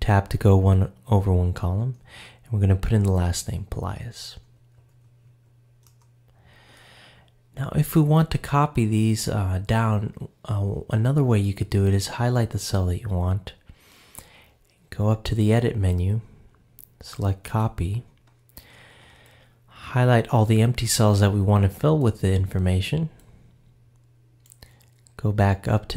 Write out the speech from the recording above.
tab to go 1 over 1 column, and we're going to put in the last name, Pelias. Now, if we want to copy these down, another way you could do it is highlight the cell that you want, go up to the Edit menu, select Copy, highlight all the empty cells that we want to fill with the information, go back up to